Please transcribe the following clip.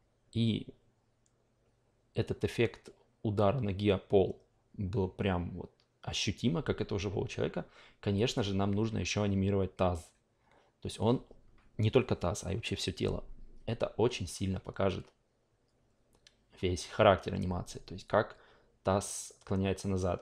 И этот эффект удара ноги о пол был прям вот ощутимо, как это у живого человека. Конечно же, нам нужно еще анимировать таз. То есть он не только таз, а и вообще все тело. Это очень сильно покажет весь характер анимации. То есть как таз отклоняется назад,